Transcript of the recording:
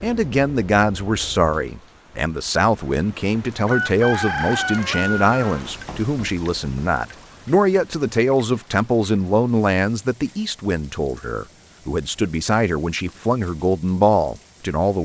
And again the gods were sorry, and the south wind came to tell her tales of most enchanted islands, to whom she listened not, nor yet to the tales of temples in lone lands that the east wind told her, who had stood beside her when she flung her golden ball, in all the